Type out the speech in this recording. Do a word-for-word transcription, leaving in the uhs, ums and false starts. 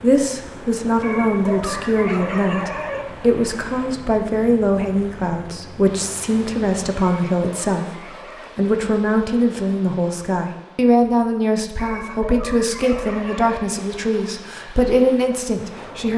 This was not alone the obscurity of night. It was caused by very low-hanging clouds, which seemed to rest upon the hill itself, and which were mounting and filling the whole sky. We ran down the nearest path, hoping to escape them in the darkness of the trees, but in an instant she heard